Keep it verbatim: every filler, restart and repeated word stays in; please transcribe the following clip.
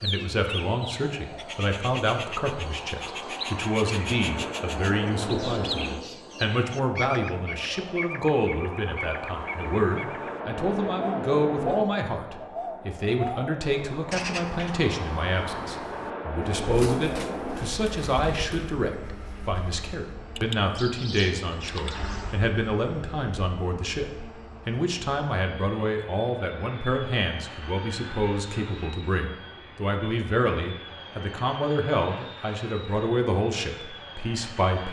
And it was after long searching that I found out the carpenter's chest, which was indeed a very useful prize to me, and much more valuable than a shipload of gold would have been at that time. In a word, I told them I would go with all my heart, if they would undertake to look after my plantation in my absence, and would dispose of it to such as I should direct, by Miss Carey. I had been now thirteen days on shore, and had been eleven times on board the ship, in which time I had brought away all that one pair of hands could well be supposed capable to bring, though I believe verily, had the calm weather held, I should have brought away the whole ship, piece by piece.